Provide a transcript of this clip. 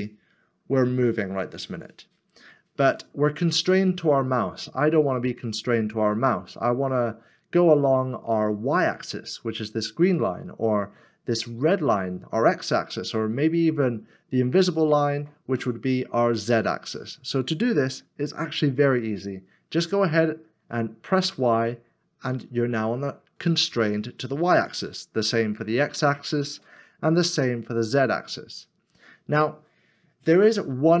we're moving right this minute. But we're constrained to our mouse. I don't want to be constrained to our mouse. I want to go along our y-axis, which is this green line, or this red line, our x-axis, or maybe even the invisible line, which would be our z-axis. So to do this is actually very easy. Just go ahead and press Y, and you're now on the constrained to the y-axis. The same for the x-axis, and the same for the z-axis. Now, there is one